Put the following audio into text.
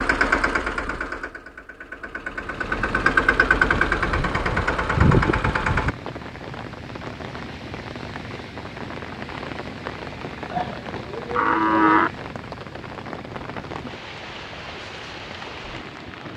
(no speech)